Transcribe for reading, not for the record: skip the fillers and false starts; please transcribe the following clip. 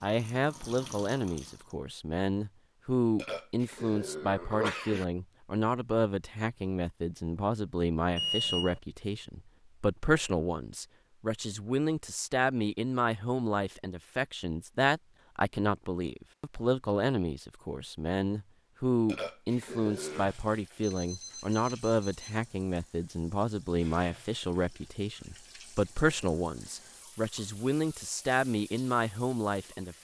I have political enemies, of course, men who, influenced by party feeling, are not above attacking methods and possibly my official reputation, but personal ones, wretches willing to stab me in my home life and affections, that I cannot believe. Political enemies, of course, men who, influenced by party feeling, are not above attacking methods and possibly my official reputation, but personal ones, wretches willing to stab me in my home life and affections.